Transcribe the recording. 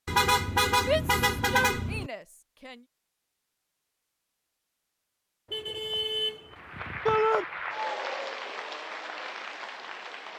Mr. Enos, can you...